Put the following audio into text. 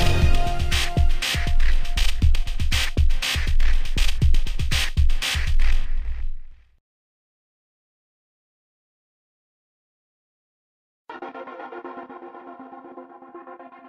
(no speech)